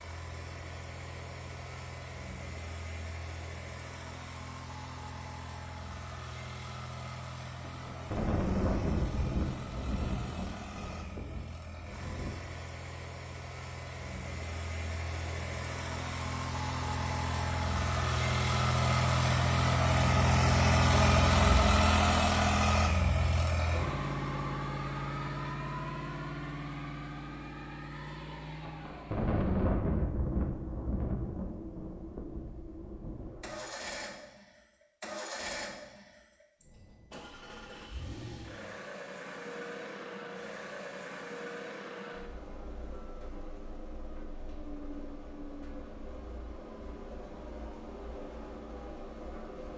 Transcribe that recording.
(no speech)